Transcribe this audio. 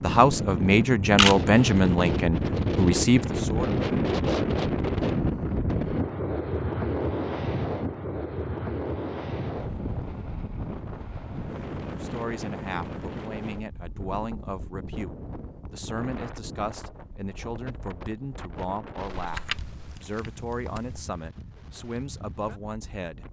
the house of Major General Benjamin Lincoln, who received the sword. Stories and a half, proclaiming it a dwelling of repute. The sermon is discussed, and the children forbidden to romp or laugh. Observatory on its summit, swims above one's head,